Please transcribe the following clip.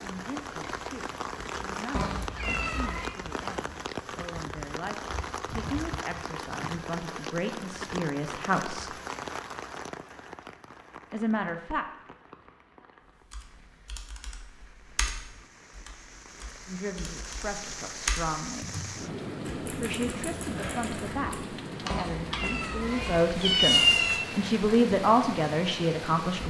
Taking this exercise in front of the great mysterious house. As a matter of fact, I'm driven to express herself strongly, for she had twisted the front to the back and added a deep blue bow to the trim, and she believed that altogether she had accomplished